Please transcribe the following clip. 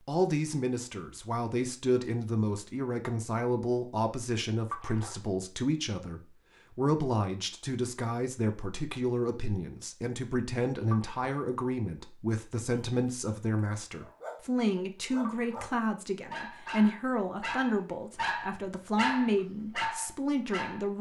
All these ministers, while they stood in the most irreconcilable opposition of principles to each other, were obliged to disguise their particular opinions and to pretend an entire agreement with the sentiments of their master. Fling 2 great clouds together and hurl a thunderbolt after the flying maiden, splintering the